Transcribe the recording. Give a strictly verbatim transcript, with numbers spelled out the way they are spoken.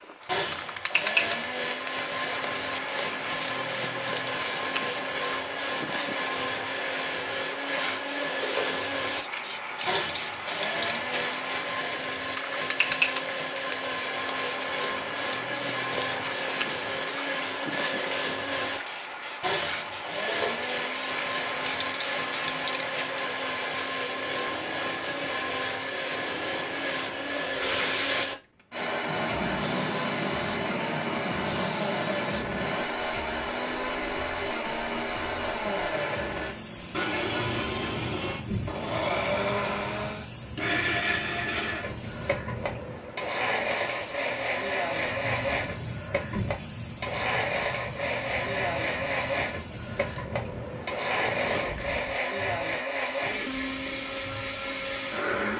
(no speech)